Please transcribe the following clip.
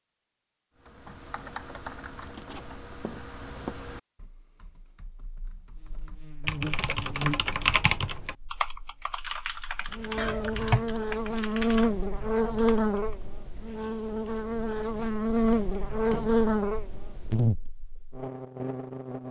(no speech)